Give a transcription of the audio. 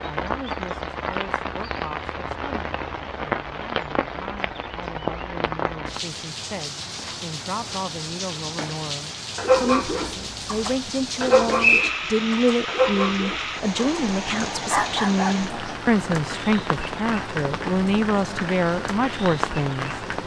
That was Mrs. Grace Wilcox's home. Jason's bed and dropped all the needles over Nora. They went into a large, dimly-lit room adjoining the Count's reception room. Difference in strength of character will enable us to bear much worse things.